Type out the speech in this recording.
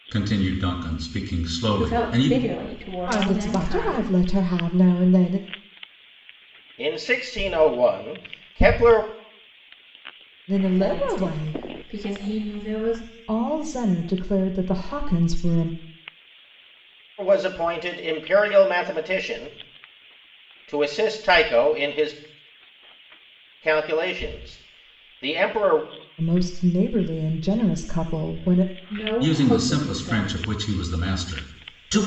continued Duncan, speaking slowly. I would better have let her have now and then. In 1601, Kepler... In a letter way. Because he knew there was... All Zen declared that the Hawkins were... was appointed imperial mathematician to assist Tycho in his calculations. The emperor... A most neighborly and generous couple when it... Using the simplest French of which he was the master.